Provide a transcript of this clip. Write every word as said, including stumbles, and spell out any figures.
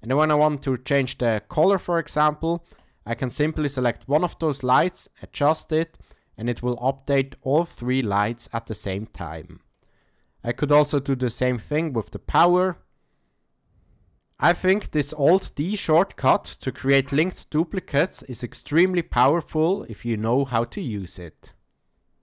And then when I want to change the color, for example, I can simply select one of those lights, adjust it, and it will update all three lights at the same time. I could also do the same thing with the power. I think this Alt D shortcut to create linked duplicates is extremely powerful if you know how to use it.